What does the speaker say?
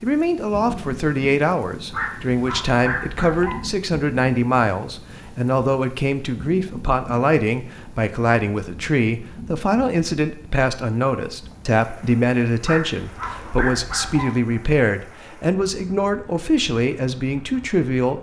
It remained aloft for 38 hours, during which time it covered 690 miles, and although it came to grief upon alighting by colliding with a tree, the final incident passed unnoticed. TAP demanded attention, but was speedily repaired, and was ignored officially as being too trivial